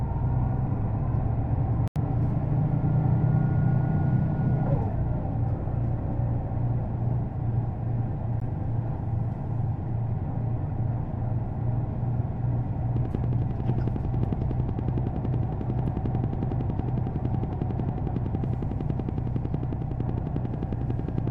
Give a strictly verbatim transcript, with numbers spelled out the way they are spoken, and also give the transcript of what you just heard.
(no speech)